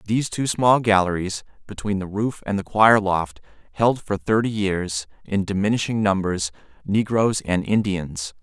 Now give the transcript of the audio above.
These two small galleries, between the roof and the choir loft, held for 30 years, in diminishing numbers, Negroes and Indians.